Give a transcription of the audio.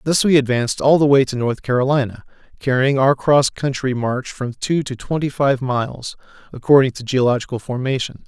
Thus we advanced all the way to North Carolina, carrying our cross-country march from 2 to 25 miles, according to geological formation.